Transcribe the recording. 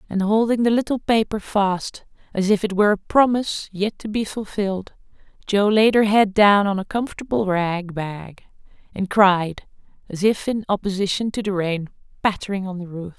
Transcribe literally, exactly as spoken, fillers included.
and holding the little paper fast, as if it were a promise yet to be fulfilled, Jo laid her head down on a comfortable rag bag and cried, as if in opposition to the rain pattering on the roof.